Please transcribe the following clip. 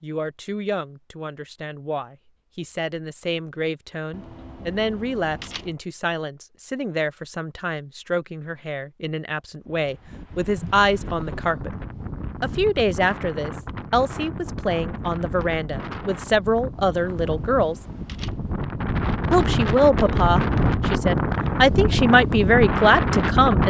"You are too young to understand why," he said in the same grave tone, and then relapsed into silence, sitting there for some time stroking her hair in an absent way, with his eyes on the carpet. A few days after this, Elsie was playing on the veranda with several other little girls. "I hope she will, papa," she said. "I think she might be very glad to come